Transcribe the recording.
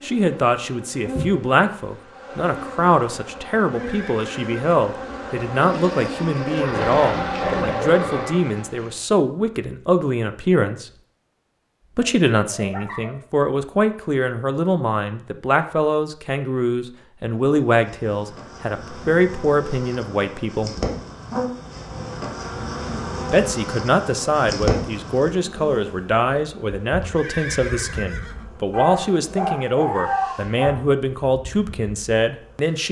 She had thought she would see a few black folk, not a crowd of such terrible people as she beheld. They did not look like human beings at all, but like dreadful demons. They were so wicked and ugly in appearance. But she did not say anything, for it was quite clear in her little mind that blackfellows, kangaroos, and willy wagtails had a very poor opinion of white people. Betsy could not decide whether these gorgeous colors were dyes or the natural tints of the skin. But while she was thinking it over, the man who had been called Toobkin said, "Then she